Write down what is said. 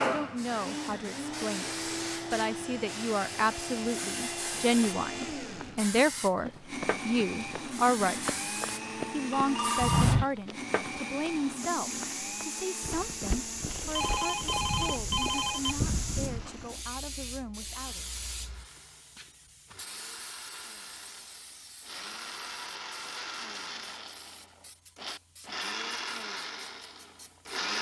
I don't know how to explain it, but I see that you are absolutely genuine, and therefore, you are right. He longed to beg her pardon, to blame himself, to say something, for his heart was full and he could not bear to go out of the room without it.